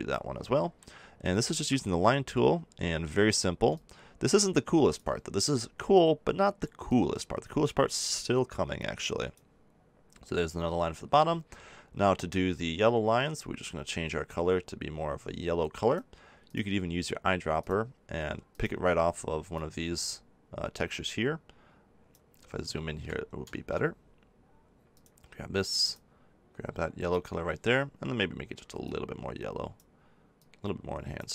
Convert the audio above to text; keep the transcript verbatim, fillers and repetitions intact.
do that one as well. And this is just using the line tool, and very simple. This isn't the coolest part, though. This is cool, but not the coolest part. The coolest part's still coming, actually. So there's another line for the bottom. Now to do the yellow lines, we're just going to change our color to be more of a yellow color. You could even use your eyedropper and pick it right off of one of these uh, textures here. If I zoom in here, it would be better. Grab this, grab that yellow color right there, and then maybe make it just a little bit more yellow, a little bit more enhanced.